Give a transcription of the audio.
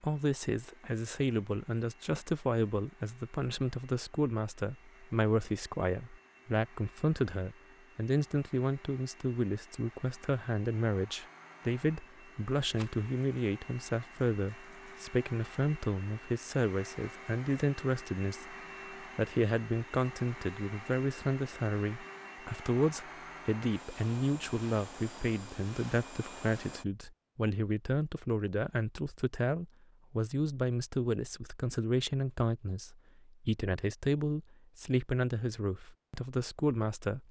All this is as assailable and as justifiable as the punishment of the schoolmaster, my worthy squire. Black confronted her, and instantly went to Mr. Willis to request her hand in marriage. David, blushing to humiliate himself further, spake in a firm tone of his services and disinterestedness, that he had been contented with a very slender salary. Afterwards, a deep and mutual love repaid him the debt of gratitude. When he returned to Florida, and truth to tell, was used by Mr. Willis with consideration and kindness, eaten at his table, sleeping under his roof. Of the schoolmaster,